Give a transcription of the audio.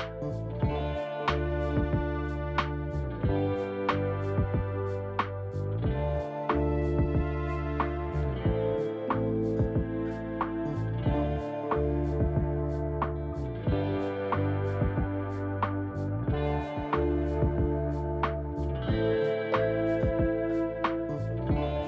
(no speech)